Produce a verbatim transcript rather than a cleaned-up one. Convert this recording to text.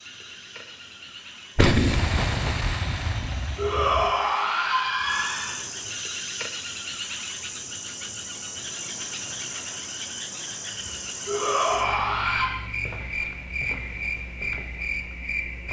(no speech)